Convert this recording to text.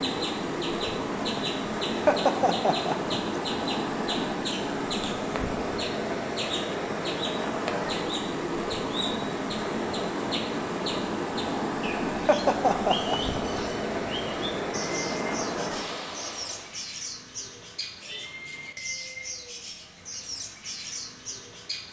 (no speech)